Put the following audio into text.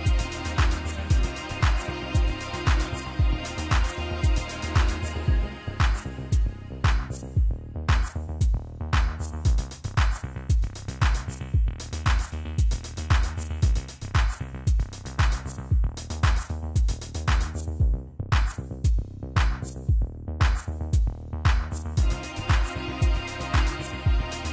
(no speech)